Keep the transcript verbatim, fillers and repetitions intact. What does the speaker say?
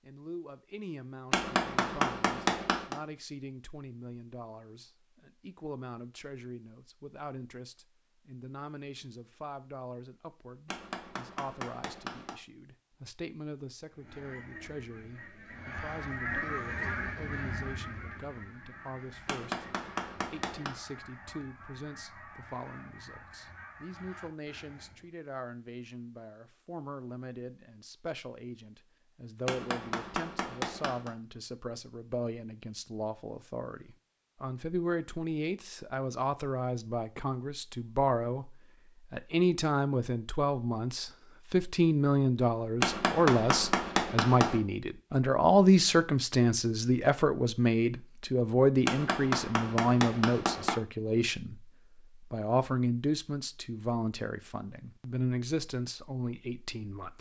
in lieu of any amount of funds not exceeding twenty million dollars, an equal amount of Treasury notes without interest in denominations of five dollars and upward is authorized to be issued. A statement of the Secretary of the Treasury comprising the period of the organization of the government of August first, eighteen sixty-two presents the following results. These neutral nations treated our invasion by our former limited and special agent as though it were the attempt of a sovereign to suppress a rebellion against lawful authority. On February twenty-eighth, I was authorized by Congress to borrow, at any time within twelve months, fifteen million dollars or less as might be needed. Under all these circumstances, the effort was made to avoid the increase in the volume of notes in circulation by offering inducements to voluntary funding. Been in existence only eighteen months.